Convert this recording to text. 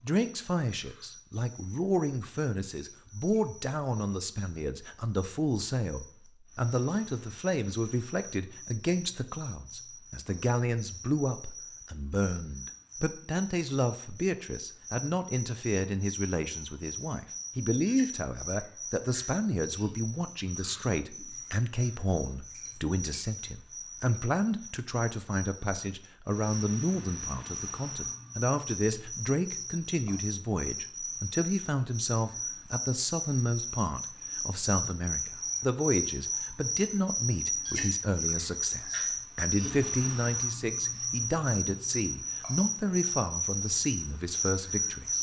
Drake's fireships, like roaring furnaces, bore down on the Spaniards under full sail, and the light of the flames was reflected against the clouds as the galleons blew up and burned. But Dante's love for Beatrice had not interfered in his relations with his wife. He believed, however, that the Spaniards would be watching the Strait and Cape Horn to intercept him, and planned to try to find a passage around the northern part of the continent. And after this, Drake continued his voyage until he found himself at the southernmost part of South America. The voyages, but did not meet with his earlier success, and in 1596 he died at sea, not very far from the scene of his first victories.